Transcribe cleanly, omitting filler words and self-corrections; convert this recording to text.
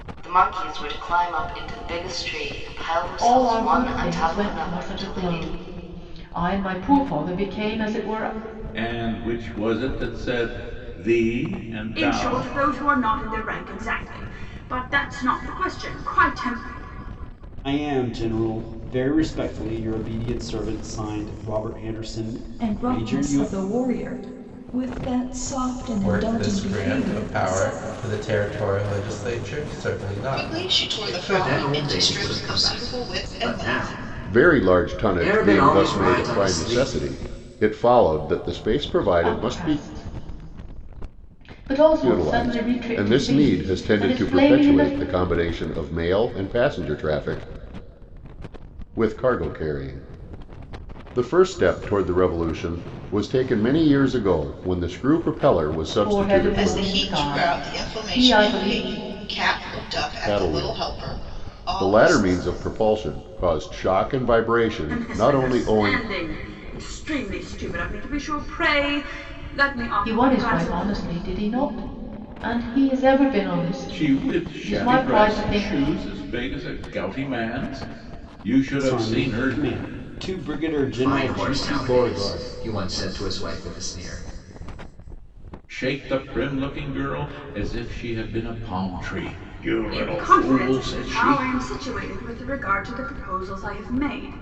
The monkeys were to climb up into the biggest tree and pile themselves one on top of another until they did. I and my poor father became, as it were... And which was it that said thee and thou? In short, those who are not in their rank exactly. But that's not the question. Quite I am, General. Very respectfully, your obedient servant, signed Robert Anderson, and Roughness of the Warrior, with that soft and indulgent behavior of power to the territorial legislature? Certainly not. Quickly, she tore the frog into strips of suitable width and length. Very large tonnage being thus made a prime necessity, it followed that the space provided must be utilized, and this need has tended to perpetuate the combination of mail and passenger traffic with cargo carrying. The first step toward the revolution was taken many years ago when the screw propeller was substituted for... As the heat drew out the inflammation and pain, Cat looked up at the little helper. The latter means of propulsion caused shock and vibration, not only owing... Extremely stupid of me, to be sure. Pray, let me offer... He won his right honestly, did he not? And he has ever been honest. She with shabby dress and shoes as big as a gouty man's. You should have seen her. To Brigadier General G.C. Beauregard, he once said to his wife with a sneer. Shake the prim-looking girl as if she had been a palm tree. You little fool, said she. How I am situated with regard to the proposals I have made.